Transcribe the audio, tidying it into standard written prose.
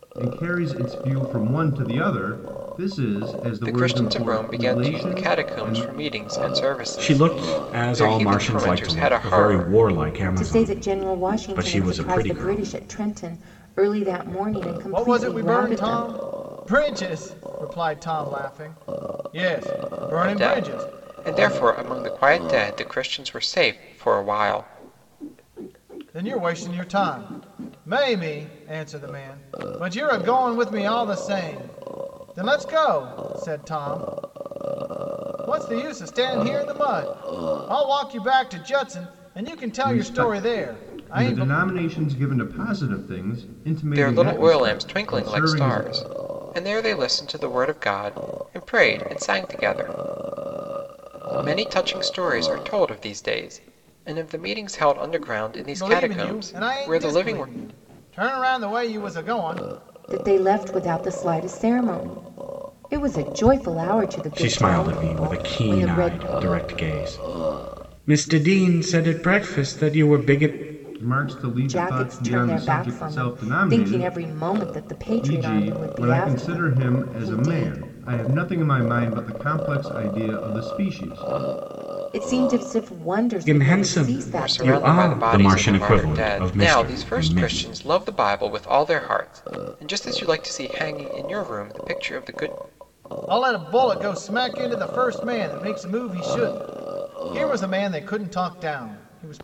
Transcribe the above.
and carries its view from one to the other, this is, as the Christians of Rome began to use the catacombs for meetings and services. She looked, as all Martians like to look, a very warlike Amazon. To say that General Washington surprised the British at Trenton early that morning and completely routed them. What was it we burned, Tom? Bridges, replied Tom, laughing. Yes, burning bridges. And therefore, among the quiet dead, the Christians were safe for a while. Then you're wasting your time. Maybe, answered the man, but you're a-going with me all the same. Then let's go, said Tom. What's the use of standing here in the mud? I'll walk you back to Judson, and you can tell your story there. The denominations given to positive things intimating there are little oil lamps twinkling like stars, and there they listened to the word of God, and prayed and sang together. Many touching stories are told of these days, and of the meetings held underground in these catacombs, where the living were... Turn around the way you was a-going. That they left without the slightest ceremony. It was a joyful hour to the good. She smiled at me with a keen-eyed, direct gaze. Mr. Dean said at breakfast that you were Remarks to lead the thoughts beyond the subject of self-denominated, thinking every moment that the Patriot Army would be when I consider him as a man, I have nothing in my mind but the complex idea of the species. It seemed as if wonders would cease that. You are the Martian equivalent of Mr. Now, these first Christians love the Bible with all their hearts, and just as you like to see hanging in your room the picture of the good... I'll let a bullet go smack into the first man that makes a move he shouldn't. Here was a man they couldn't talk down.